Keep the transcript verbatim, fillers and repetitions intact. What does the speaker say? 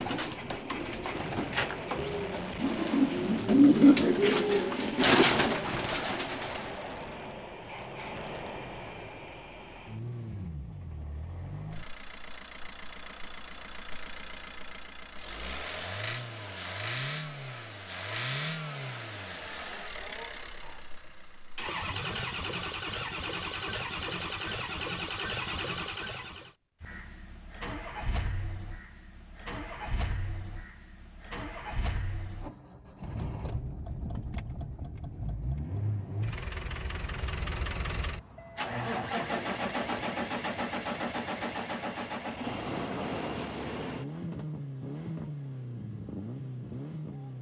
(no speech)